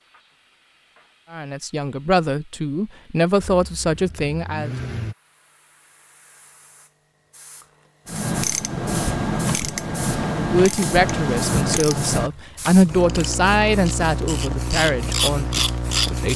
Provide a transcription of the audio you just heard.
Annette's younger brother, too, never thought of such a thing as... The worthy rectoress consoled herself, and her daughter sighed and sat over the carriage on